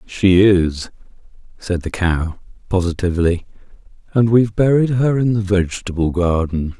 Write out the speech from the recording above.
"She is," said the cow, positively, "and we've buried her in the vegetable garden."